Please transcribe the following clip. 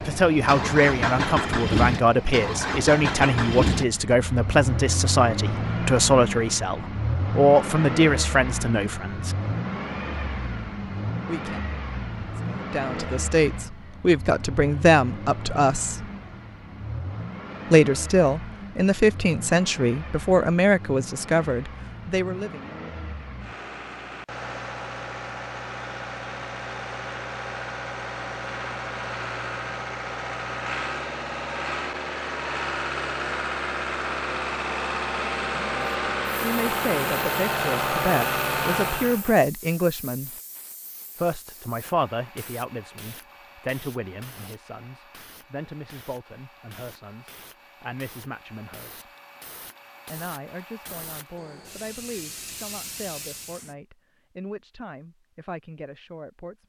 To tell you how dreary and uncomfortable the Vanguard appears is only telling you what it is to go from the pleasantest society to a solitary cell, or from the dearest friends to no friends. Let's go down to the States. We've got to bring them up to us. Later still, in the 15th century, before America was discovered, they were living We may say that the victor of Quebec was a purebred Englishman. First to my father, if he outlives me, then to William and his sons, then to Mrs. Bolton and her sons, and Mrs. Matcham and hers. And I are just going on board, but I believe shall not sail this fortnight, in which time, if I can get ashore at Portsmouth,